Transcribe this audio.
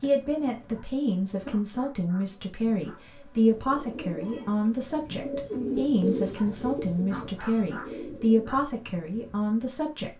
He had been at the pains of consulting Mr. Perry, the apothecary, on the subject.